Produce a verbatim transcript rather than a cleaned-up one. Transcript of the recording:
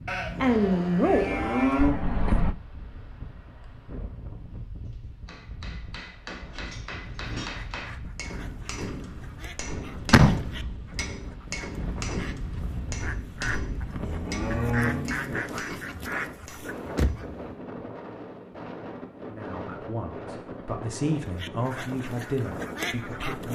and roll. But this evening, after you've had dinner, you can pick